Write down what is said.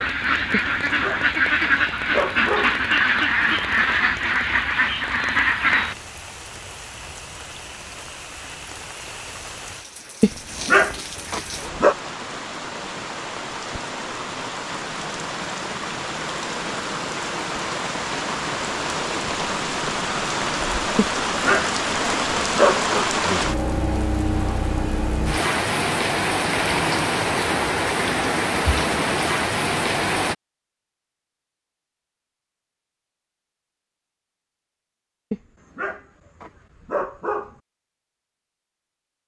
(no speech)